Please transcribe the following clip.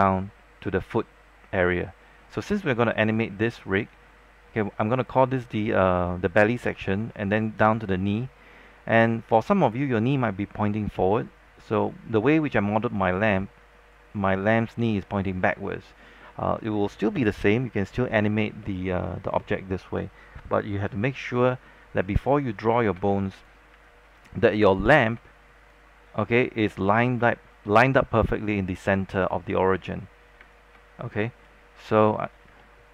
down to the foot area. So since we're going to animate this rig, okay, I'm going to call this the belly section, and then down to the knee. And for some of you, your knee might be pointing forward. So the way which I modeled my lamp's knee is pointing backwards. It will still be the same. You can still animate the object this way, but you have to make sure that before you draw your bones, that your lamp, okay, is lined up perfectly in the center of the origin. Okay, so